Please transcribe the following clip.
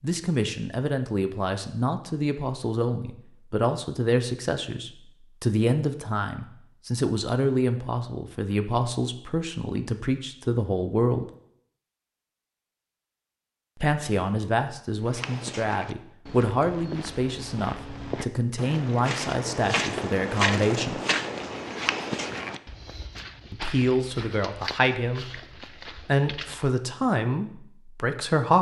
This commission evidently applies not to the apostles only, but also to their successors, to the end of time, since it was utterly impossible for the apostles personally to preach to the whole world. Pantheon, as vast as Westminster Abbey, would hardly be spacious enough to contain life-size statues for their accommodation. Appeals to the girl to hide him, and for the time, breaks her heart.